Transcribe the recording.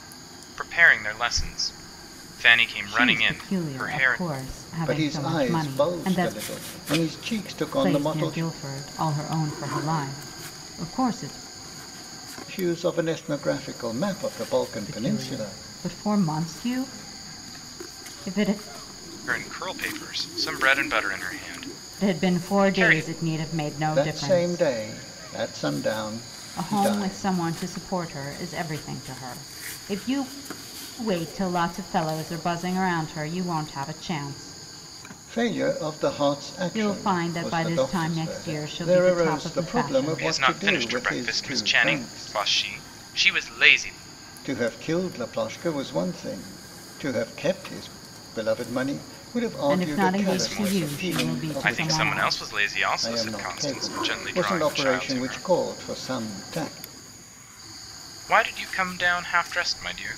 preparing their lessons. Fanny came running in, her hair... But his eyes bulged a little, and his cheeks took on the mottled... Guildford, all her own for her life. Of course it's... Hues of an ethnographical map of the Balkan Peninsula. But 4 months, Hugh? If it had... Her in curl papers, some bread and butter in her hand. It had been 4 days, it need have made no difference. That same day, at sundown, a home with someone to support her is everything to her. If you wait till lots of fellows are buzzing around her, you won't have a chance. Failure of the heart's action. You'll find that by this time next year she'll be the top of the fashion. He has not finished her breakfast, Miss Channing, was she. She was lazy. To have killed Laploshka was one thing. To have kept his beloved money would have argued a carelessness. I think someone else was lazy also, said Constance, gently drawing the child to her. It was an operation which called for some tact. Why did you come down half-dressed, my dear?